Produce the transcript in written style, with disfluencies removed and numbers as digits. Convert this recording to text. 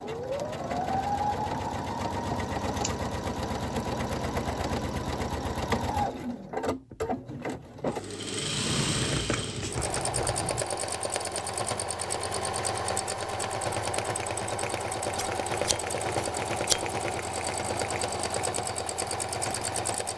(no speech)